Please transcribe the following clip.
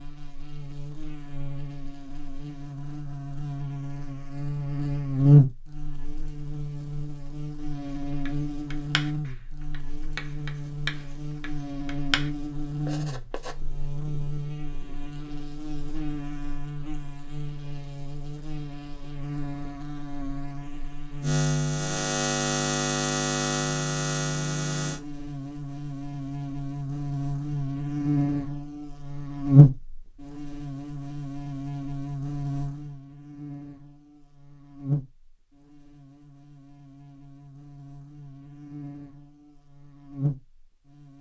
(no speech)